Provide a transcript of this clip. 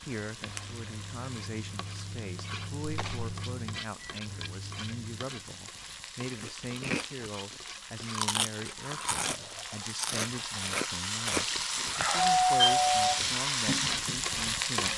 Here, for the economization of space, the pulley for floating out anchor was an India rubber ball, made of the same material as an ordinary aircraft, and descended from the same model. The thing enclosed in a strong net of 18 cement